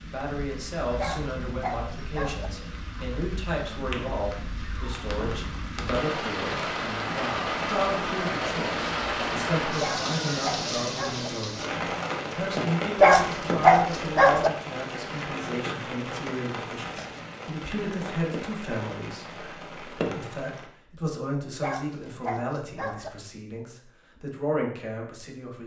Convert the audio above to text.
battery itself soon underwent modifications, and new types were evolved for storage, weather cooling, and refining. Cloud appeared by choice, instead of rising up above the majority. Because of heavy electric drive that could result in tariff compensation for interior deficiency. It appeared as head of two families. In fact, it was owing to some legal informality in these proceedings that Roaring Camp, a city of